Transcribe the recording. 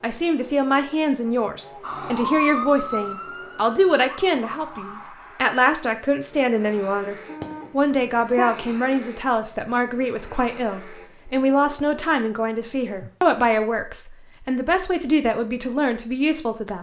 I seem to feel my hands in yours, and to hear your voice saying, 'I'll do what I can to help you.' At last I couldn't stand it any longer. One day Gabriel came running to tell us that Marguerite was quite ill, and we lost no time in going to see her. I know it by your works, and the best way to do that would be to learn to be useful to them.